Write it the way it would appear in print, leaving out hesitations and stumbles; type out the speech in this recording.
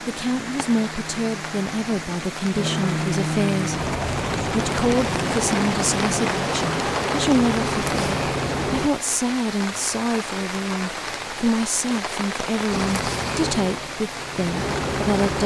The Count was more perturbed than ever by the condition of his affairs, which called for some decisive action. I shall never forget it. I felt sad and sorry for everyone, for myself and for everyone, to take with them about a